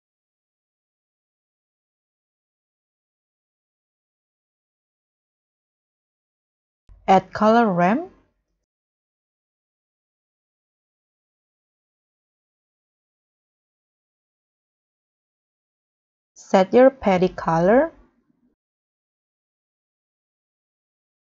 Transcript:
Add color ramp. Set your patty color.